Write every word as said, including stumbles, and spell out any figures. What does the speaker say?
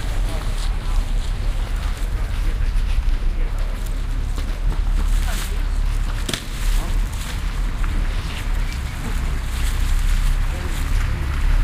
(no speech)